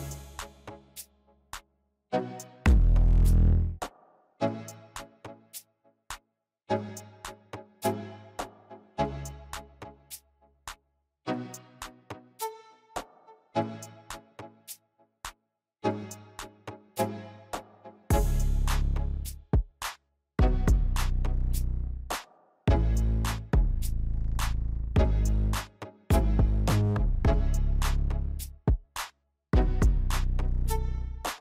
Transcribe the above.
(no speech)